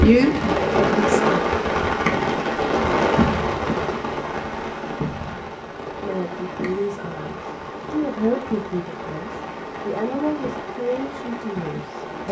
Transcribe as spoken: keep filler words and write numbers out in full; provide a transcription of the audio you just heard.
You? When I peeked through his eyes, he had heard Kiki the first. The animal was plain too to use.